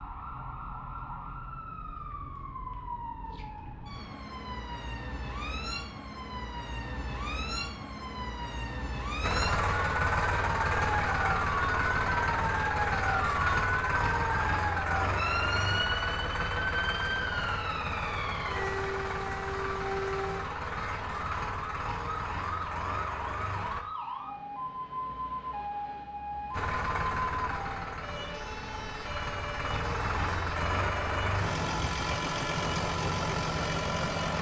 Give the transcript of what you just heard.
(no speech)